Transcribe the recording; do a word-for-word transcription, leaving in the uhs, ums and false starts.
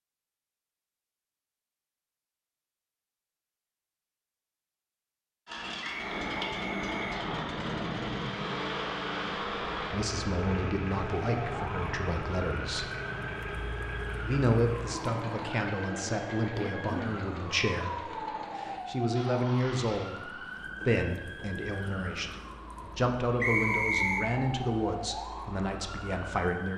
Missus Maloney did not like for her to write letters. We know it, the stump of a candle and sat limply upon her wooden chair. She was eleven years old, thin and ill-nourished, jumped out of the windows and ran into the woods when the Knights began firing their